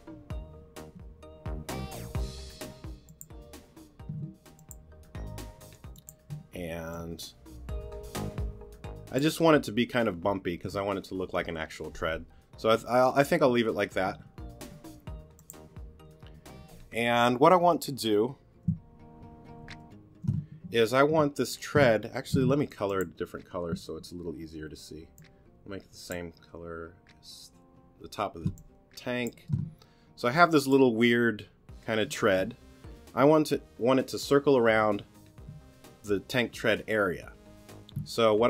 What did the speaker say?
And I just want it to be kind of bumpy because I want it to look like an actual tread. So I think I'll leave it like that. And what I want to do is I want this tread, actually let me color it a different color so it's a little easier to see. I'll make it the same color as the top of the tank. So I have this little weird kind of tread. I want it to circle around the tank tread area. So what